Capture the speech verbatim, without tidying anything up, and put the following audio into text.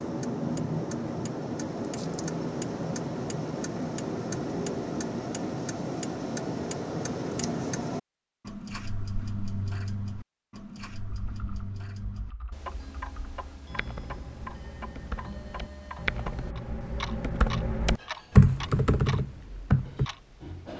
(no speech)